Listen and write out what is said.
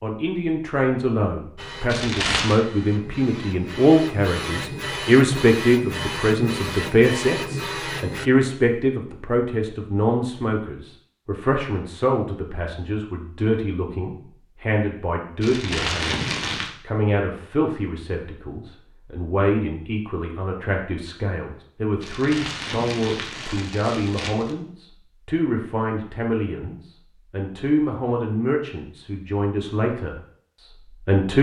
On Indian trains alone, passengers smoke with impunity in all carriages, irrespective of the presence of the fair sex and irrespective of the protest of non-smokers. Refreshments sold to the passengers were dirty-looking, handed by dirtier hands, coming out of filthy receptacles and weighed in equally unattractive scales. There were 3 stalwart Punjabi Mohammedans, 2 refined Tamilians, and 2 Mohammedan merchants who joined us later, and 2